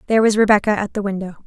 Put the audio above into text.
There was Rebecca at the window.